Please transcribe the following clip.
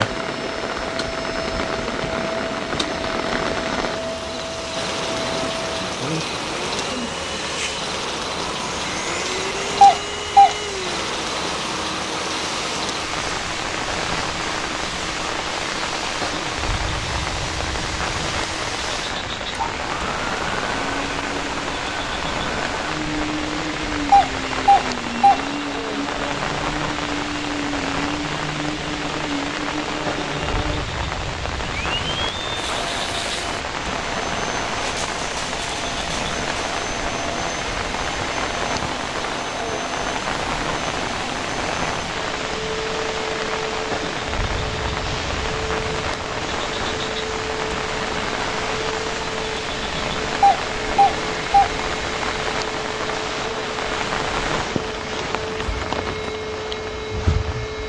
(no speech)